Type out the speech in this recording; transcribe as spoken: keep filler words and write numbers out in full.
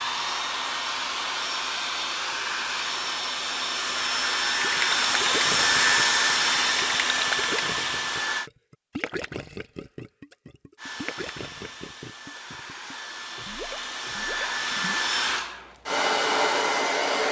(no speech)